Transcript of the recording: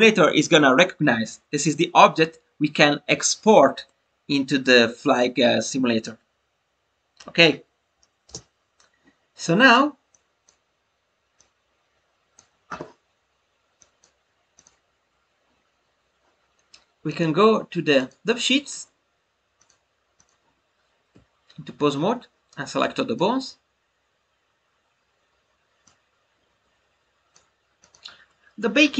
calculator is going to recognize this is the object we can export into the flight simulator. Okay, so now we can go to the dev sheets, into pose mode, and select all the bones. The baking